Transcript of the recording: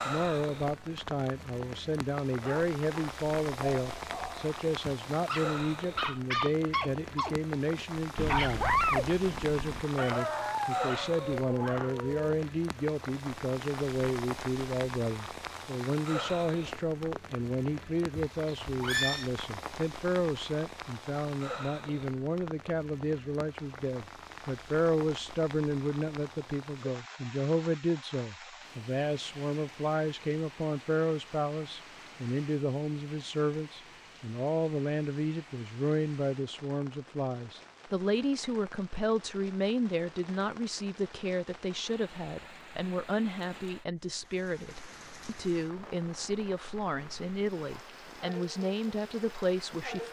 Tomorrow, about this time, I will send down a very heavy fall of hail, such as has not been in Egypt from the day that it became a nation until now. They did as Joseph commanded, but they said to one another, we are indeed guilty because of the way we treated our brother. For when we saw his trouble, and when he pleaded with us, we would not listen. Then Pharaoh sent and found that not even one of the cattle of the Israelites was dead. But Pharaoh was stubborn and would not let the people go. And Jehovah did so. A vast swarm of flies came upon Pharaoh's palace and into the homes of his servants, and all the land of Egypt was ruined by the swarms of flies. The ladies who were compelled to remain there did not receive the care that they should have had, and were unhappy and dispirited. In the city of Florence in Italy, and was named after the place where she